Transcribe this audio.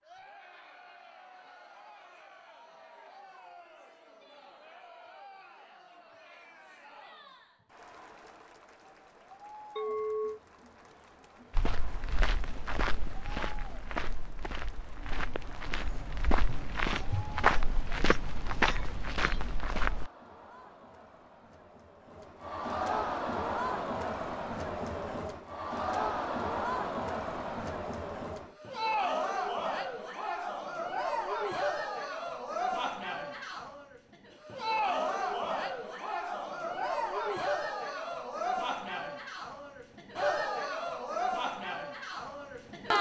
(no speech)